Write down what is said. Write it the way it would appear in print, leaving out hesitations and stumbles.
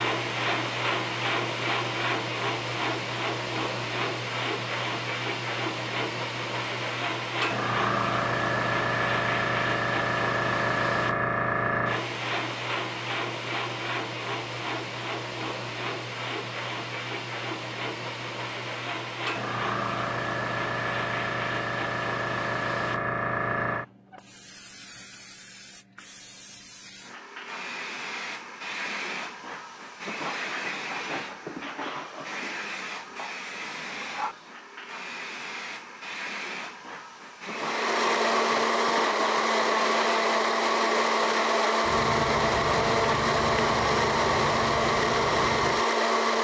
(no speech)